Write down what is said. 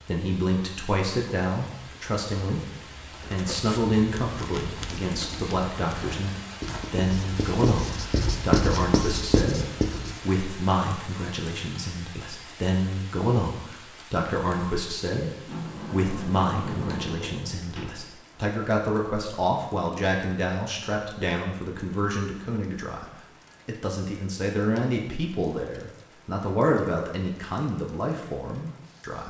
Then he blinked twice at Dal, trustingly, and snuggled in comfortably against the Black Doctor's neck. "Then go alone," Dr. Arnquist said, "with my congratulations and blessing." "Then go alone," Dr. Arnquist said, "with my congratulations and blessing." Tiger got the request off while Jack and Dal strapped down for the conversion to Koenig Drive. "It doesn't even say there are any people there. Not worried about any kind of life form." Drive.